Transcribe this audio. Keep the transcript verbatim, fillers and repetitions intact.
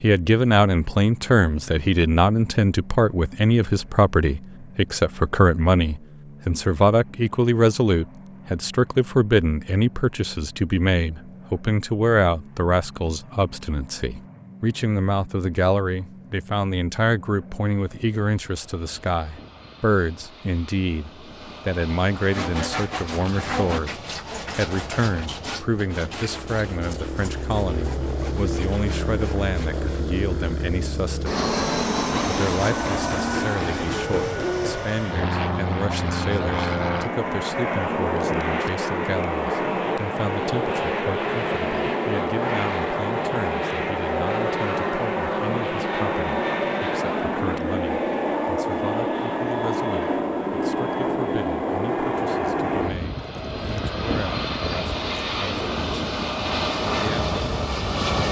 He had given out in plain terms that he did not intend to part with any of his property, except for current money, and Servadac, equally resolute, had strictly forbidden any purchases to be made, hoping to wear out the rascal's obstinacy. Reaching the mouth of the gallery, they found the entire group pointing with eager interest to the sky. Birds, indeed, that had migrated in search of warmer shores, had returned, proving that this fragment of the French colony was the only shred of land that could yield them any sustenance. But their life must necessarily be short. The Spaniards and the Russian sailors took up their sleeping quarters in the adjacent galleries, and found the temperature quite comfortable. He had given out in plain terms that he did not intend to part with any of his property, except for current money, and Servadac, equally resolute, had strictly forbidden any purchases to be made, hoping to wear out the rascal's obstinacy.